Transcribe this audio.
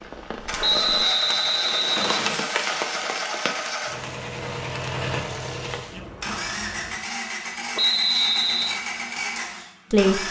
Play.